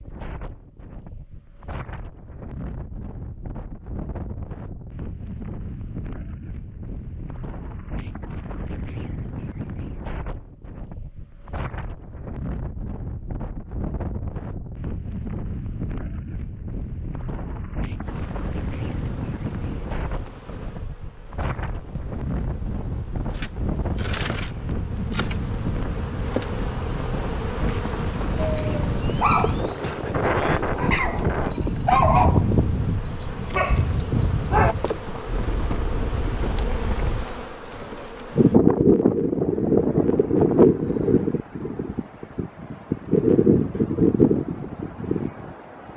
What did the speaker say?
(no speech)